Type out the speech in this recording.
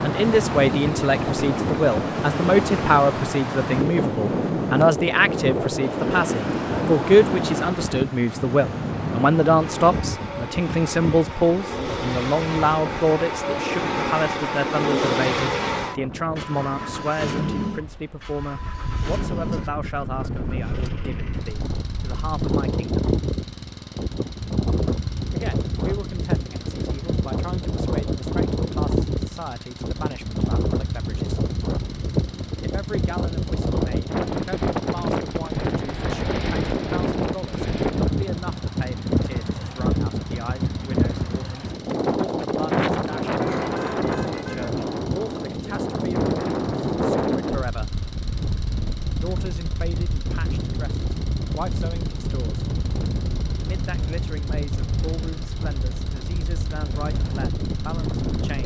and in this way the intellect precedes the will, as the motive power precedes the thing movable, and as the active precedes the passive, for good which is understood moves the will. And when the dance stops, and the tinkling cymbals pause, and the long loud plaudits that shook the palace with their thunders had abated, the entranced monarch swears unto the princely performer, "Whatsoever thou shalt ask of me, I will give it to thee, to the half of my kingdom." Again, we will contend against these evils by trying to persuade the respectable classes of society to the banishment of alcoholic beverages. If every gallon of whiskey made, if every flask of wine produced should be taxed with thousands of dollars, it would not be enough to pay for the tears that have run out of the eyes of widows and orphans, or for the blood that has dashed over the cathedrals of the church, or for the catastrophe of women destroyed forever. Daughters in faded and patched dresses, wife sewing in stores. Amid that glittering maze of ballroom splendours, diseases stand right and left, balanced and chained.